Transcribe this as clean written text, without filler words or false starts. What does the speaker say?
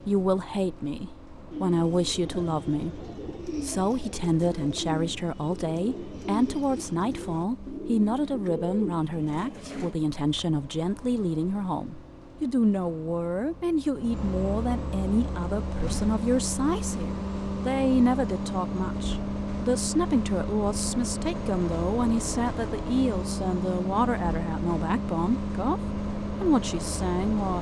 You will hate me when I wish you to love me." So he tended and cherished her all day, and towards nightfall, he knotted a ribbon round her neck with the intention of gently leading her home. "You do no work, and you eat more than any other person of your size here." They never did talk much. The snapping turtle was mistaken, though, when he said that the eels and the water adder had no backbone, and what she sang was